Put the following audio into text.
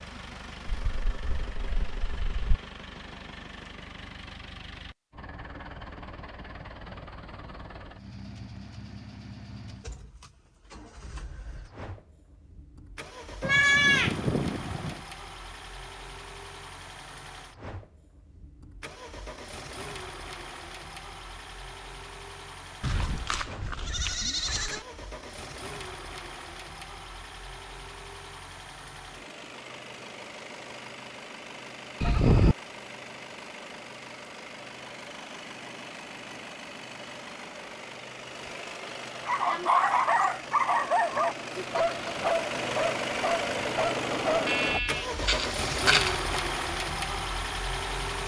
(no speech)